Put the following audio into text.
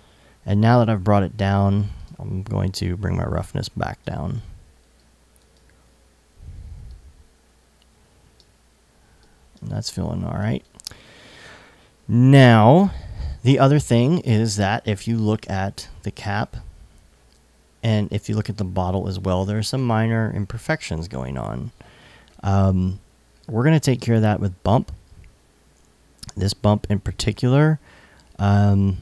And now that I've brought it down, I'm going to bring my roughness back down. And that's feeling all right. Now, the other thing is that if you look at the cap, and if you look at the bottle as well, there are some minor imperfections going on. We're going to take care of that with bump. This bump in particular,